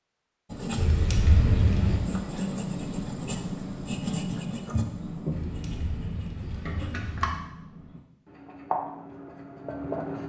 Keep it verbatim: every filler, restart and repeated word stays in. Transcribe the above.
(no speech)